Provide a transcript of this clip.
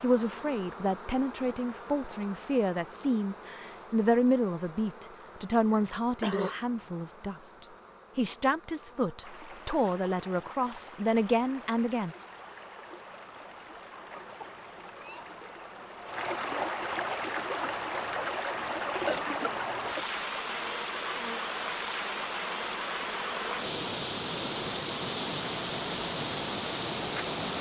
He was afraid, with that penetrating, faltering fear that seemed, in the very middle of a beat, to turn one's heart into a handful of dust. He stamped his foot, tore the letter across, then again and again.